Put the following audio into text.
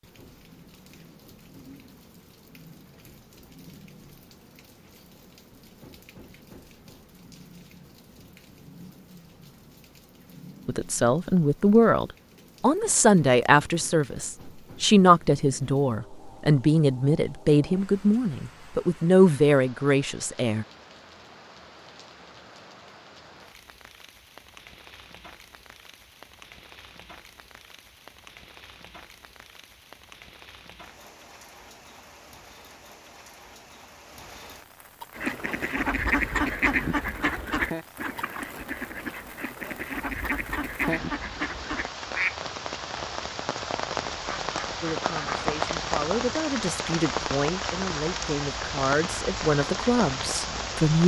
with itself and with the world. On the Sunday after service, she knocked at his door, and being admitted, bade him good morning, but with no very gracious air. The conversation followed about a disputed point in a late game of cards at one of the clubs.